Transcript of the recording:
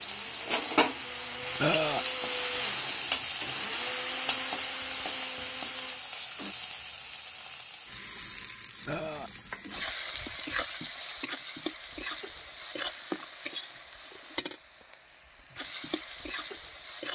(no speech)